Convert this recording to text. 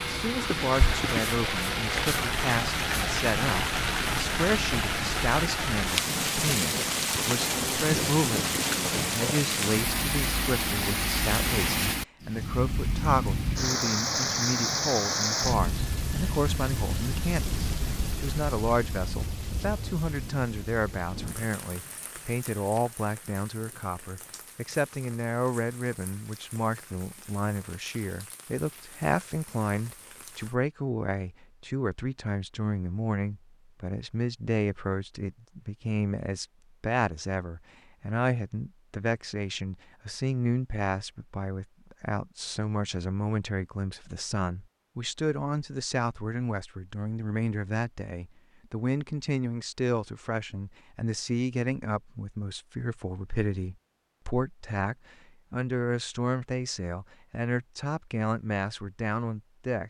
As soon as the barge was spread open and the swiftly cast and set up, a square sheet of the stoutest canvas was spread over it, the edges laced swiftly with the stout lacing, and the crowfoot toggled through the intermediate holes in the bars and the corresponding holes in the canvas. It was not a large vessel, about 200 tons or thereabouts apparently, painted all black down to her copper, excepting a narrow red ribbon which marked the line of her sheer. It looked half inclined to break away 2 or 3 times during the morning, but as midday approached it became as bad as ever, and I had the vexation of seeing noon pass by without so much as a momentary glimpse of the sun. We stood on to the southward and westward during the remainder of that day, the wind continuing still to freshen, and the sea getting up with most fearful rapidity. Port tack under a storm staysail, and her topgallant masts were down on deck,